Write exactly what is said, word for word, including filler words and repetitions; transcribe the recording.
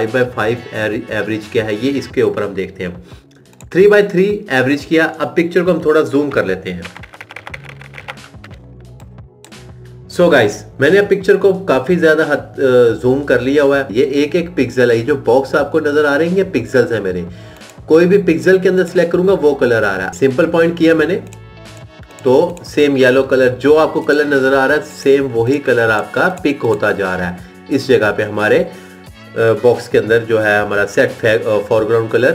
Five by five average क्या है ये इसके ऊपर हम देखते हैं। थ्री बाई थ्री एवरेज किया। अब पिक्चर को हम थोड़ा जूम कर लेते हैं। सो so गाइस, मैंने अब पिक्चर को काफी ज्यादा हद जूम कर लिया हुआ है। ये एक एक पिक्सल है। ये जो बॉक्स आपको नजर आ रहे हैं ये पिक्सल्स है मेरे। कोई भी पिक्सल के अंदर सिलेक्ट करूंगा वो कलर आ रहा है। सिंपल पॉइंट किया मैंने तो सेम येलो कलर, जो आपको कलर नजर आ रहा है सेम वही कलर आपका पिक होता जा रहा है। इस जगह पे हमारे बॉक्स के अंदर जो है हमारा सेट फोरग्राउंड कलर